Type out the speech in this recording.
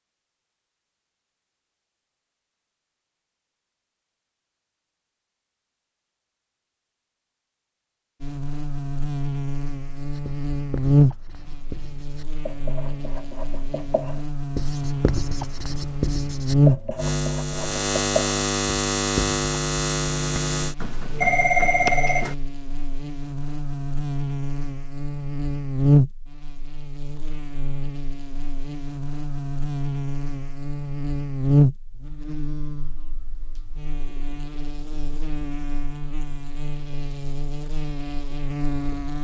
(no speech)